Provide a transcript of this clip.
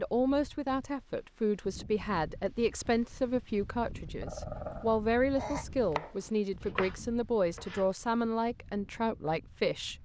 Almost without effort, food was to be had at the expense of a few cartridges, while very little skill was needed for Griggs and the boys to draw salmon-like and trout-like fish.